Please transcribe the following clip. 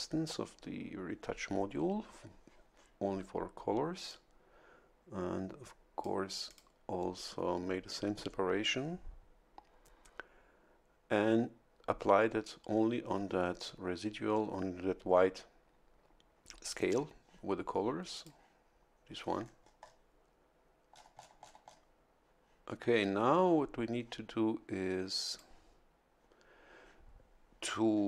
instance of the retouch module only for colors, and of course also made the same separation and applied it only on that residual, on that white scale with the colors, this one. Okay, now what we need to do is to